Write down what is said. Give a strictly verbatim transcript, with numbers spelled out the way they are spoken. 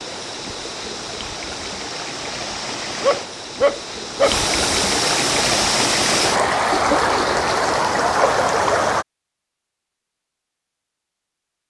(no speech)